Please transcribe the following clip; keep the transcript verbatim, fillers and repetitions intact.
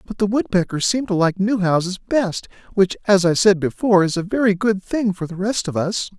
but the woodpeckers seem to like new houses best, which, as I said before, is a very good thing for the rest of us.